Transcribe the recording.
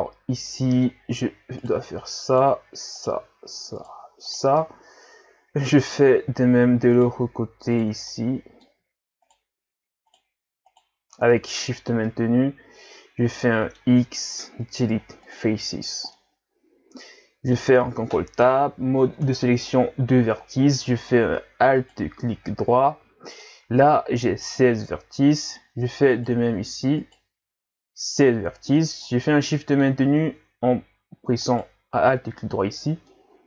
Alors, ici, je dois faire ça, ça, ça, ça. Je fais de même de l'autre côté ici. Avec Shift maintenu, je fais un X, Delete Faces. Je fais un CTRL Tab, mode de sélection de vertices, je fais un Alt, clic droit. Là, j'ai 16 vertices, je fais de même ici, 16 vertices. Je fais un Shift maintenu en pressant Alt, clic droit ici.